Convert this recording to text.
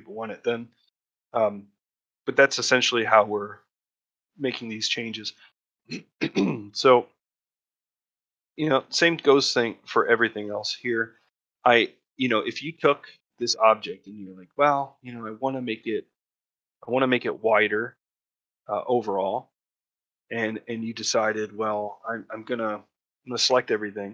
people want it then. But that's essentially how we're making these changes. So, same goes for everything else here. If you took this object and you're like, well, I want to make it wider overall, and you decided, well, I'm gonna select everything.